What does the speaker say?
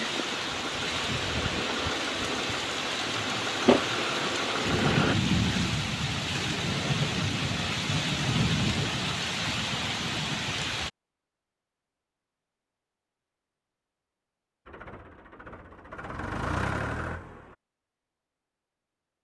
(no speech)